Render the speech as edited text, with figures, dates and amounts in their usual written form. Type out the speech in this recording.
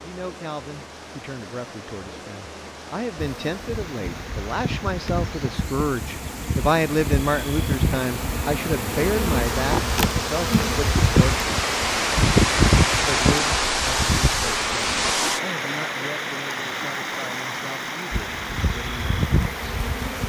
You know, Calvin, he turned abruptly toward his friend, I have been tempted of late to lash myself with a scourge. If I had lived in Martin Luther's time, I should have bared my back with self-inflicted torture. I have not yet been able to satisfy myself either.